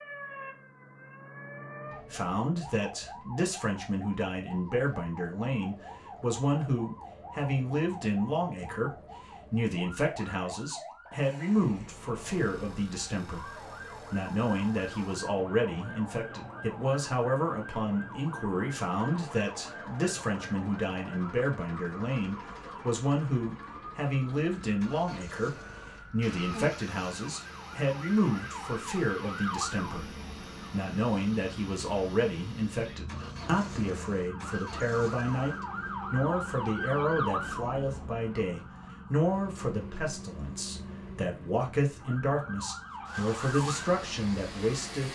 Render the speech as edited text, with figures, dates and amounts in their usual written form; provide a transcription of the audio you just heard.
found that this Frenchman who died in Bearbinder Lane was one who, having lived in Longacre, near the infected houses, had removed for fear of the distemper, not knowing that he was already infected. It was, however, upon inquiry found that this Frenchman who died in Bearbinder Lane was one who, having lived in Longacre, near the infected houses, had removed for fear of the distemper, not knowing that he was already infected. Not be afraid for the terror by night, nor for the arrow that flieth by day, nor for the pestilence that walketh in darkness, nor for the destruction that wasteth